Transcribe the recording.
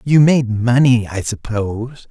You made money, I suppose.